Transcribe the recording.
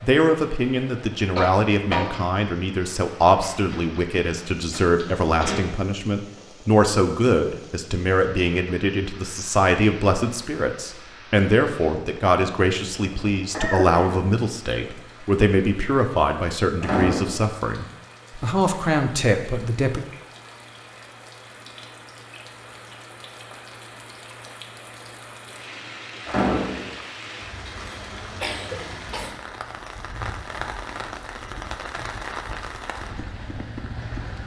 They are of opinion that the generality of mankind are neither so obstinately wicked as to deserve everlasting punishment, nor so good as to merit being admitted into the society of blessed spirits, and therefore that God is graciously pleased to allow of a middle state, where they may be purified by certain degrees of suffering. A half-crown tip, but the deputy...